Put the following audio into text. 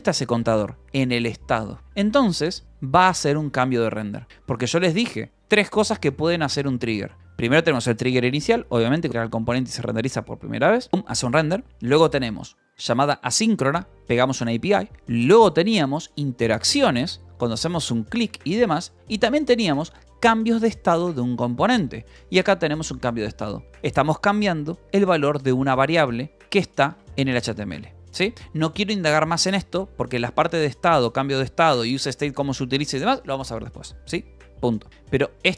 está ese contador? En el estado. Entonces va a hacer un cambio de render. Porque yo les dije 3 cosas que pueden hacer un trigger. Primero tenemos el trigger inicial, obviamente crea el componente y se renderiza por primera vez. Hace un render. Luego tenemos llamada asíncrona, pegamos una API. Luego teníamos interacciones, cuando hacemos un clic y demás. Y también teníamos cambios de estado de un componente. Y acá tenemos un cambio de estado. Estamos cambiando el valor de una variable que está en el HTML. ¿Sí? No quiero indagar más en esto porque las partes de estado, cambio de estado y use state, cómo se utiliza y demás, lo vamos a ver después. ¿Sí? Punto. Pero